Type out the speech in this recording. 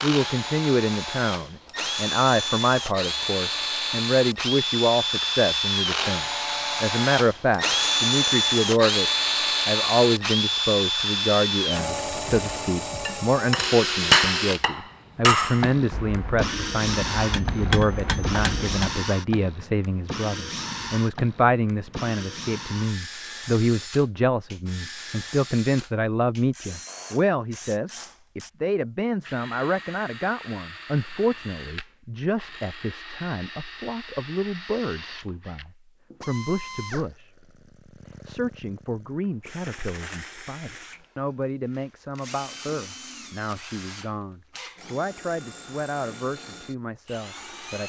We will continue it in the town, and I, for my part, of course, am ready to wish you all success in your defense. As a matter of fact, Dmitri Fyodorovich, I have always been disposed to regard you as, so to speak, more unfortunate than guilty." I was tremendously impressed to find that Ivan Fyodorovich had not given up his idea of saving his brother, and was confiding this plan of escape to me, though he was still jealous of me, and still convinced that I loved Mitya. "Well," he says, "if they'd have been some, I reckon I'd have got one." Unfortunately, just at this time, a flock of little birds flew by, from bush to bush, searching for green caterpillars and spiders. Nobody to make some about her. Now she was gone. So I tried to sweat out a verse or two myself, but I